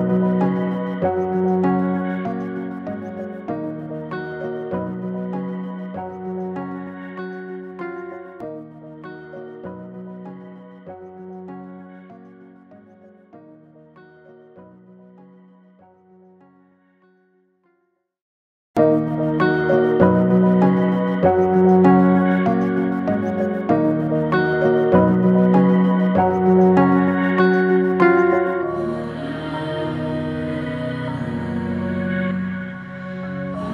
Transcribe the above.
(no speech)